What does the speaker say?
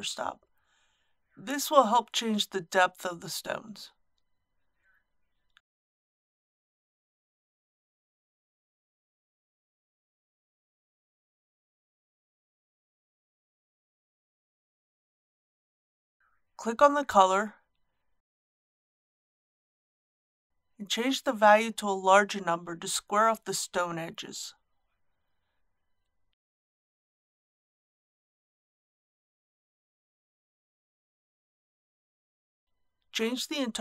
stop. This will help change the depth of the stones. Click on the color and change the value to a larger number to square off the stone edges. Change the entire